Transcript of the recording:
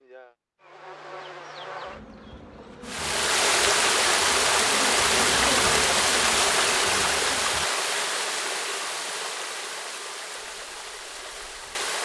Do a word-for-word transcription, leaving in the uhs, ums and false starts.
Yeah.